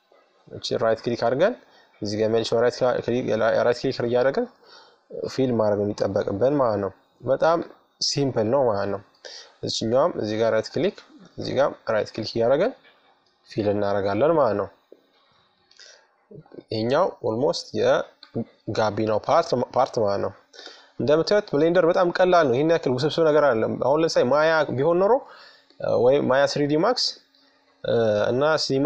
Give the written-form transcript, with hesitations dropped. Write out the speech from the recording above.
ራይት ክሊክ አድርገን እዚህ ጋር መልሶ ራይት ክሊክ ያደርጋል ፊልም ማድረግ የሚጠበቅብን ማለት ነው በጣም ሲምፕል ነው ማለት ነው እዚህኛውም እዚህ ጋር ራይት ክሊክ እዚህ ጋር ራይት ክሊክ ያደርጋል ፊል እናደርጋለን ማለት ነው ይሄኛው ኦልሞስት የጋቢናው ፓርት ማለት ነው እንደምታዩት ብሌንደር በጣም ቀላል ነው ይሄን ያክል ውስብስብ ነገር አይደለም አሁን ለምሳሌ ማያ ቢሆን ኖሮ ወይ ማያ 3D Max እና